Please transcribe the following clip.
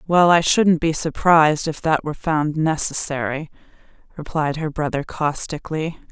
"Well, I shouldn't be surprised if that were found necessary," replied her brother caustically.